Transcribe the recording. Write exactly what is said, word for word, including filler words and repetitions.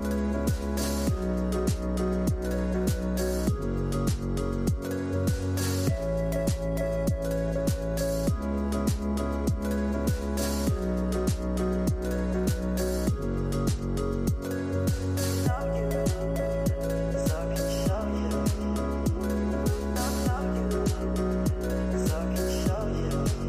(no speech)